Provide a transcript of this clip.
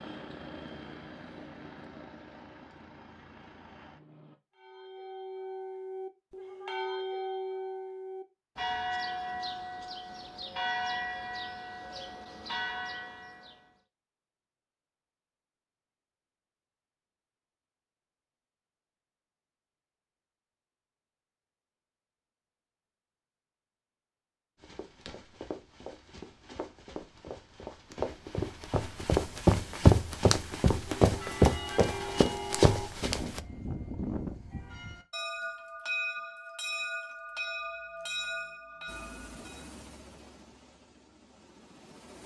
(no speech)